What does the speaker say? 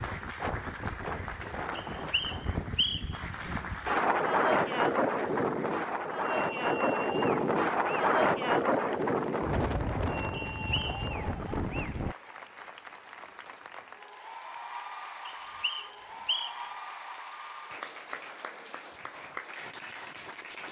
(no speech)